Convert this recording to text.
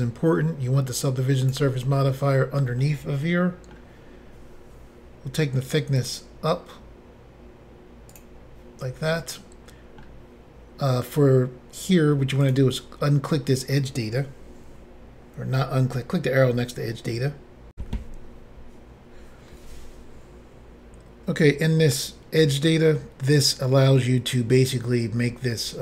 important. You want the subdivision surface modifier underneath of here. We'll take the thickness up like that. For here, what you want to do is unclick this edge data, or not unclick, click the arrow next to edge data. Okay, in this edge data, this allows you to basically make this